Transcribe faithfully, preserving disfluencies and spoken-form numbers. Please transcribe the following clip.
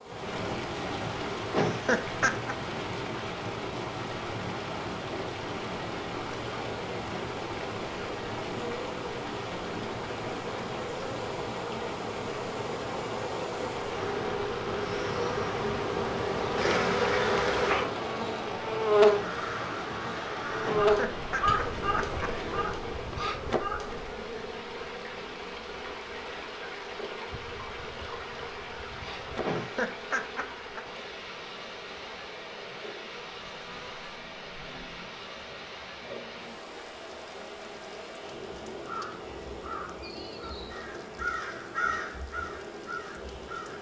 (no speech)